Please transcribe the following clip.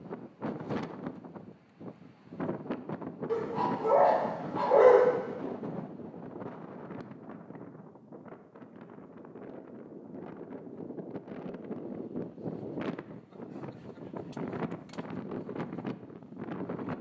(no speech)